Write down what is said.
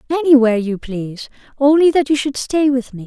"Anywhere you please, only that you should stay with me."